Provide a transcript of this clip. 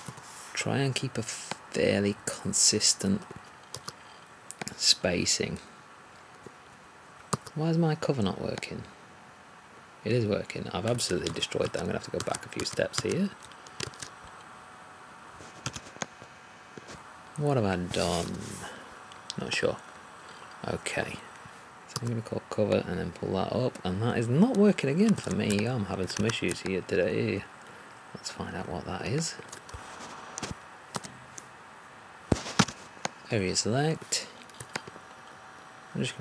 try and keep a fairly consistent spacing. Why is my cover not working? It is working. I've absolutely destroyed that. I'm going to have to go back a few steps here. What have I done? Not sure. Okay. So I'm going to call cover and then pull that up. And that is not working again for me. I'm having some issues here today. Let's find out what that is. Area select. I'm just